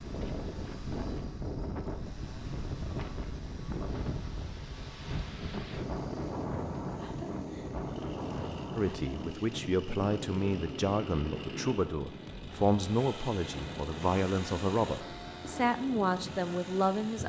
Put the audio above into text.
The authority with which you apply to me the jargon of a troubadour forms no apology for the violence of a robber. Satin watched them with love in his